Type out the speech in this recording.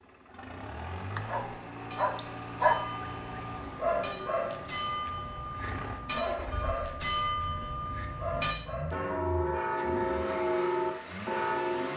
(no speech)